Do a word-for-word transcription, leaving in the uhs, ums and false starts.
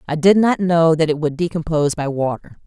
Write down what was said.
I did not know that it would decompose by water.